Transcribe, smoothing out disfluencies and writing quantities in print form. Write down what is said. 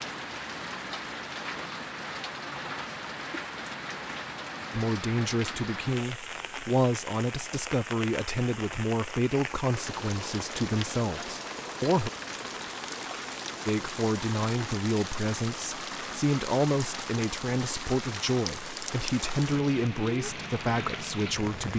More dangerous to the king was on its discovery attended with more fatal consequences to themselves or her. For denying the real presence seemed almost in a transport of joy, and he tenderly embraced the fagots which were to be